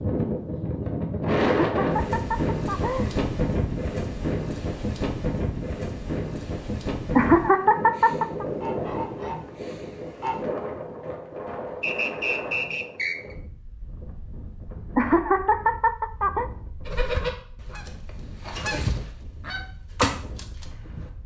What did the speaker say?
(no speech)